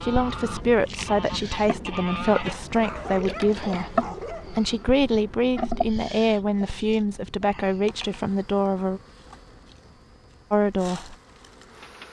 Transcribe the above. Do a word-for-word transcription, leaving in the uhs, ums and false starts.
She longed for spirits so that she tasted them and felt the strength they would give her. And she greedily breathed in the air when the fumes of tobacco reached her from the door of a corridor.